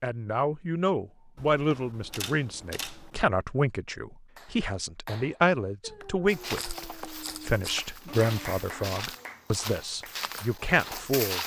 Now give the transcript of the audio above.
And now you know why little Mr. Greensnake cannot wink at you. He hasn't any eyelids to wink with. Finished Grandfather Frog was this: you can't fool